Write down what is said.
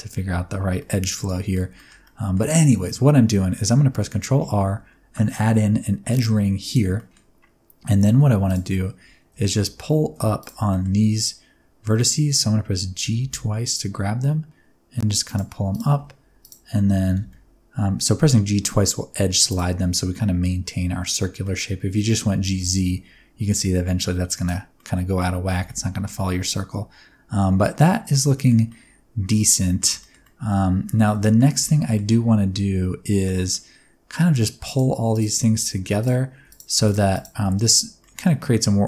to figure out the right edge flow here. But anyways, what I'm doing is I'm going to press Control R and add in an edge ring here. And then what I want to do is just pull up on these vertices. So I'm going to press G twice to grab them and just kind of pull them up. And then, so pressing G twice will edge slide them. So we kind of maintain our circular shape. If you just went GZ, you can see that eventually that's going to kind of go out of whack. It's not going to follow your circle. But that is looking decent. Now the next thing I do want to do is kind of just pull all these things together so that this kind of creates a more